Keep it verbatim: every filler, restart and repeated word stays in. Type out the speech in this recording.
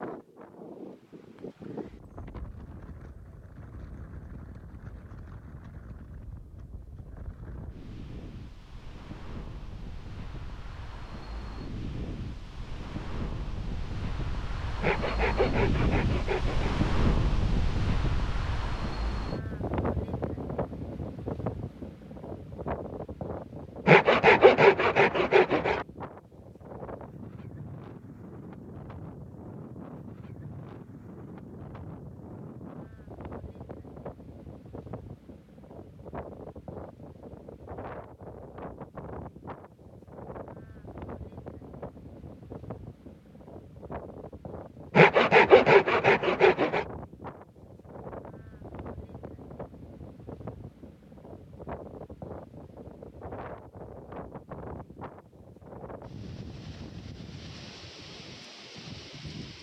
(no speech)